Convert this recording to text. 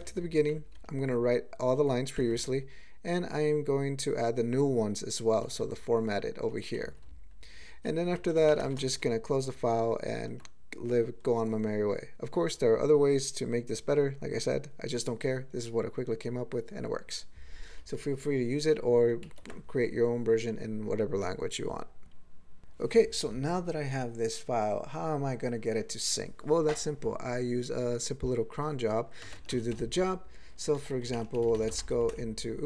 to the beginning, I'm going to write all the lines previously, and I am going to add the new ones as well, so the formatted over here. And then after that, I'm just going to close the file and go on my merry way. Of course, there are other ways to make this better. Like I said, I just don't care. This is what I quickly came up with, and it works. So feel free to use it or create your own version in whatever language you want. Okay, so now that I have this file, how am I going to get it to sync? Well, that's simple. I use a simple little cron job to do the job. So for example, let's go into